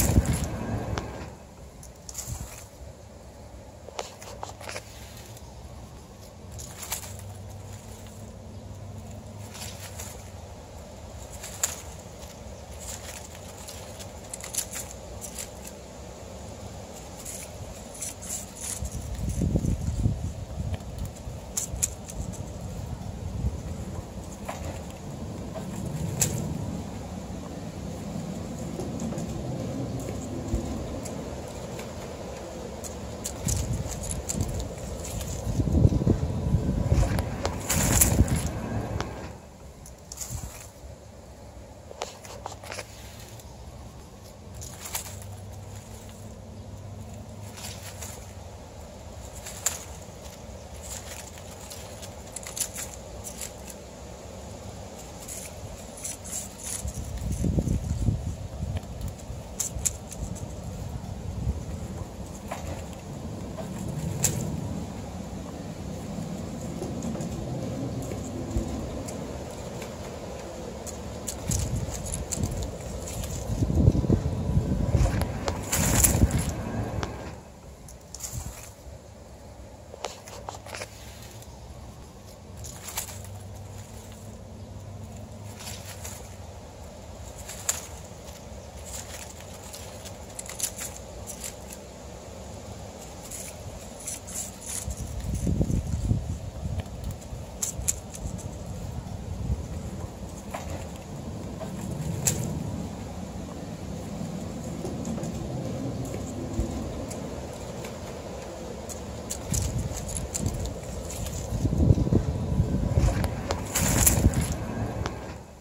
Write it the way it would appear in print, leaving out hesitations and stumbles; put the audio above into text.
(no speech)